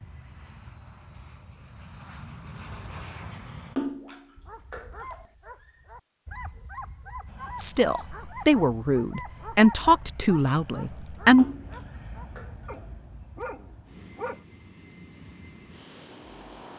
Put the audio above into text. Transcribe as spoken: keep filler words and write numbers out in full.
Still, they were rude and talked too loudly, and